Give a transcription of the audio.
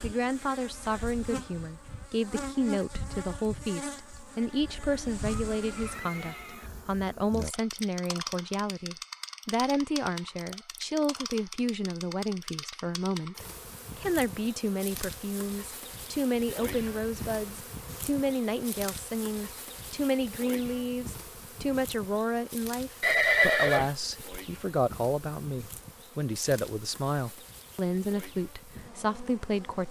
The grandfather's sovereign good humor gave the keynote to the whole feast, and each person regulated his conduct on that almost centenarian cordiality. That empty armchair chilled the effusion of the wedding feast for a moment. Can there be too many perfumes, too many open rosebuds, too many nightingales singing, too many green leaves, too much aurora in life? But alas, he forgot all about me. Wendy said it with a smile. Winds and a flute softly played